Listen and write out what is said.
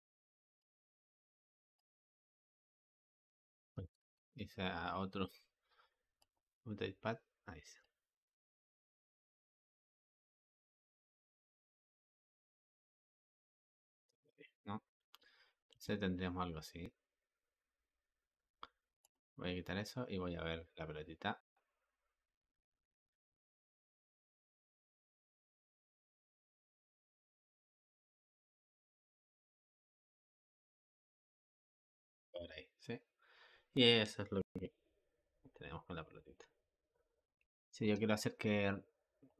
Esa otro touchpad. Ahí está. ¿No? Entonces tendríamos algo así. Voy a quitar eso y voy a ver la pelotita. Por ahí, ¿sí? Y eso es lo que tenemos con la pelotita. Si yo quiero hacer que